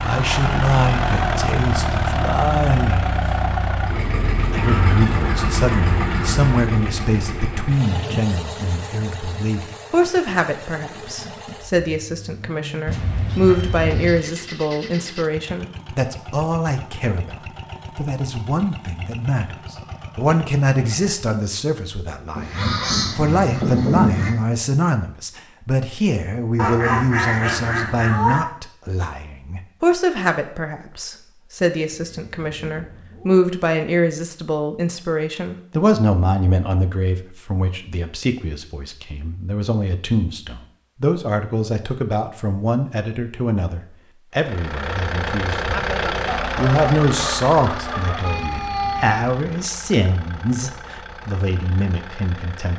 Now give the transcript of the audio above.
I should like a taste of life. I heard a new voice suddenly, somewhere in the space between the general and the irritable lady. Force of habit, perhaps, said the assistant commissioner, moved by an irresistible inspiration. That's all I care about, for that is one thing that matters. One cannot exist on this surface without lying, for life and lying are synonymous. But here we will amuse ourselves by not lying. Force of habit, perhaps, said the assistant commissioner, moved by an irresistible inspiration. There was no monument on the grave from which the obsequious voice came. There was only a tombstone. Those articles I took about from one editor to another. Everywhere they refused. You have no salt, they told me. Our sins, the lady mimicked him contemptuously.